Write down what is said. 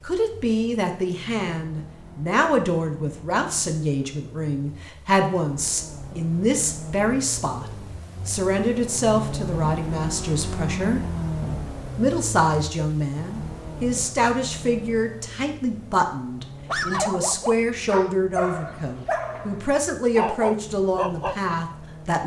Could it be that the hand, now adorned with Ralph's engagement ring, had once, in this very spot, surrendered itself to the riding master's pressure? Middle-sized young man, his stoutish figure tightly buttoned into a square-shouldered overcoat, who presently approached along the path